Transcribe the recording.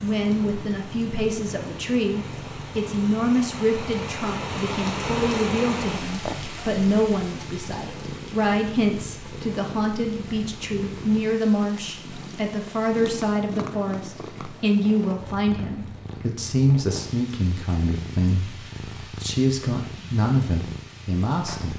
when, within a few paces of the tree, its enormous rifted trunk became fully revealed to him, but no one was beside it. Ride hence to the haunted beech tree near the marsh at the farther side of the forest, and you will find him. It seems a sneaking kind of thing. She has got none of it, the master.